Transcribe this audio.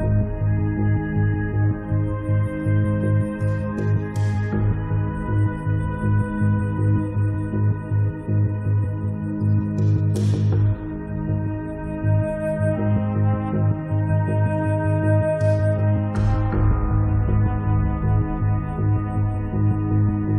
(no speech)